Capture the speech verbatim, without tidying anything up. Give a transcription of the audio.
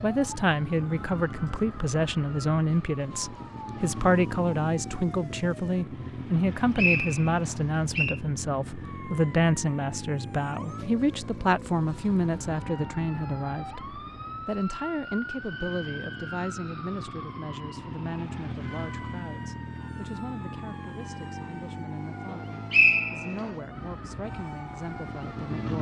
By this time, he had recovered complete possession of his own impudence. His party-colored eyes twinkled cheerfully, and he accompanied his modest announcement of himself with a dancing master's bow. He reached the platform a few minutes after the train had arrived. That entire incapability of devising administrative measures for the management of large crowds, which is one of the characteristics of Englishmen in authority, is nowhere more strikingly exemplified than at York.